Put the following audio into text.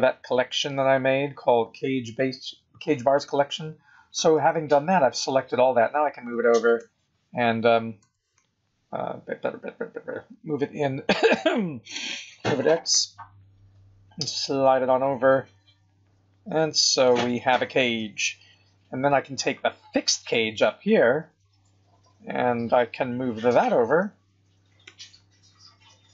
that collection that I made called Cage Bars Collection. So having done that, I've selected all that. Now I can move it over and move it in over to X and slide it on over. And so we have a cage. And then I can take the fixed cage up here and I can move that over.